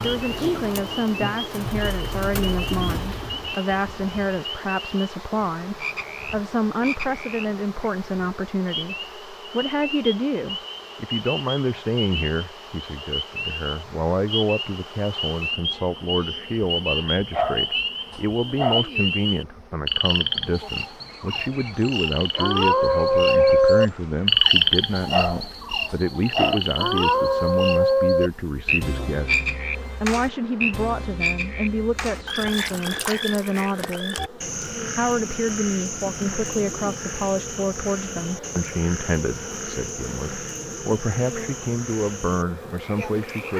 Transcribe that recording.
There was an inkling of some vast inheritance already in his mind, a vast inheritance perhaps misapplied, of some unprecedented importance and opportunity. What have you to do? If you don't mind their staying here, he suggested to her, while I go up to the castle and consult Lord Ashiel about a magistrate. It will be most convenient on account of the distance. What she would do without Juliet to help her in preparing for them, she did not know. But at least it was obvious that someone must be there to receive his guests. And why should he be brought to them, and be looked at strangely and spoken of inaudibly? Howard appeared beneath, walking quickly across the polished floor towards them. And she intended, said Gimli. Or perhaps she came to a burn, or someplace she could